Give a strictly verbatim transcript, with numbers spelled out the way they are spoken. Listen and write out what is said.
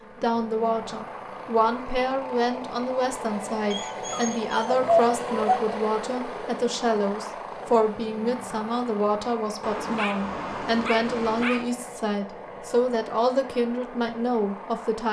down the water. One pair went on the western side, and the other crossed Mirkwood Water at the shallows, for being midsummer the water was but small, and went along the east side, so that all the kindred might know of the time